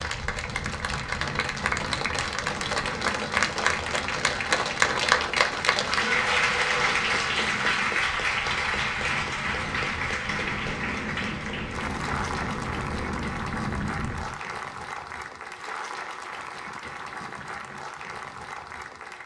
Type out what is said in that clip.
(no speech)